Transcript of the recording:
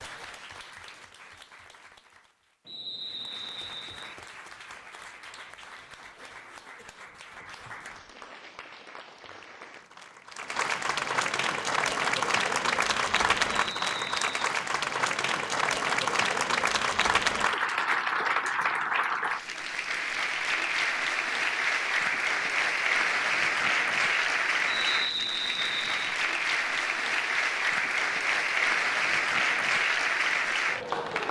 (no speech)